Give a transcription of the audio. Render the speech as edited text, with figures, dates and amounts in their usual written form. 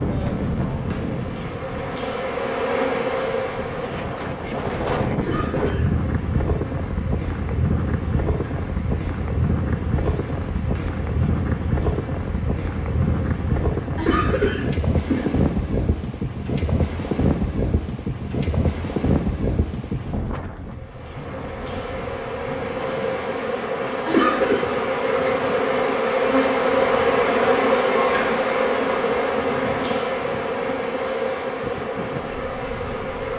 (no speech)